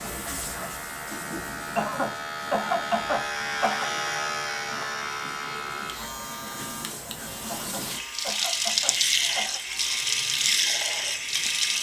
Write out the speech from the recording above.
(no speech)